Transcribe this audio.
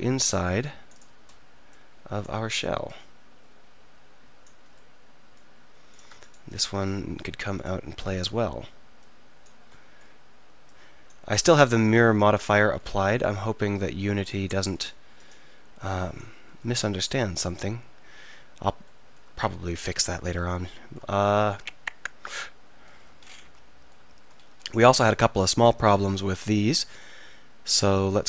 inside of our shell. This one could come out and play as well. I still have the mirror modifier applied. I'm hoping that Unity doesn't misunderstand something. I'll probably fix that later on. We also had a couple of small problems with these, so let's